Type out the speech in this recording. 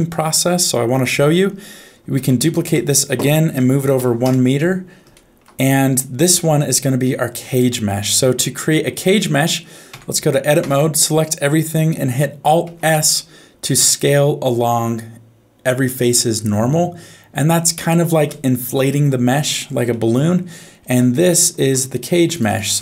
process, so I want to show you. We can duplicate this again and move it over 1 meter. And this one is going to be our cage mesh. So to create a cage mesh, let's go to edit mode, select everything and hit Alt S to scale along every face is normal. And that's kind of like inflating the mesh like a balloon. And this is the cage mesh.